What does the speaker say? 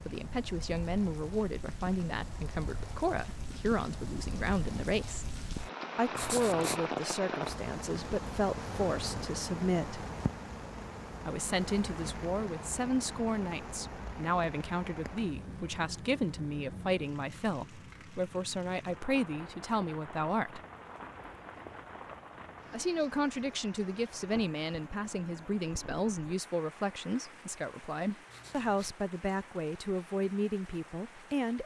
but the impetuous young men were rewarded by finding that, encumbered with Cora, the Hurons were losing ground in the race. I quarreled with the circumstances, but felt forced to submit. I was sent into this war with 70 knights. Now I have encountered with thee, which hast given to me of fighting my fill. Wherefore, Sir Knight, I pray thee to tell me what thou art. I see no contradiction to the gifts of any man in passing his breathing spells and useful reflections, the scout replied. The house by the back way to avoid meeting people, and